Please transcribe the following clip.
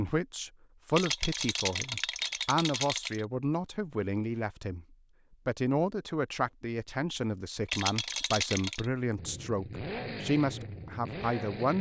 which, full of pity for him, Anne of Austria would not have willingly left him. But in order to attract the attention of the sick man by some brilliant stroke, she must have either won